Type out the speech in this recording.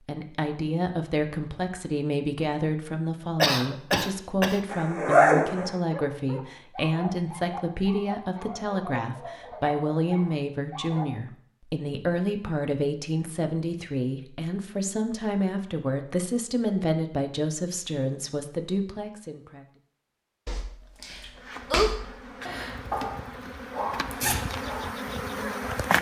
An idea of their complexity may be gathered from the following, which is quoted from American Telegraphy and Encyclopedia of the Telegraph by William Mavor, Jr. In the early part of 1873, and for some time afterward, the system invented by Joseph Stearns was the duplex in practice.